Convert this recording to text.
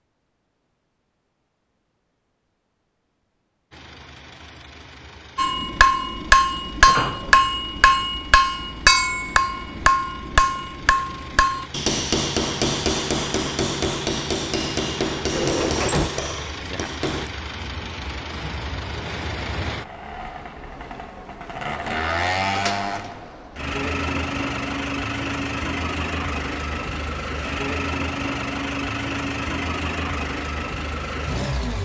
(no speech)